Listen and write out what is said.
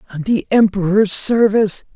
on the Emperor's service.